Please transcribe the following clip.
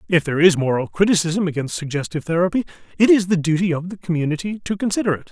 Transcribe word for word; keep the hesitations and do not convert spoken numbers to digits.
If there is moral criticism against suggestive therapy, it is the duty of the community to consider it.